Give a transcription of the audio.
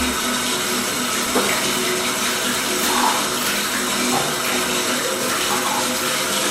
(no speech)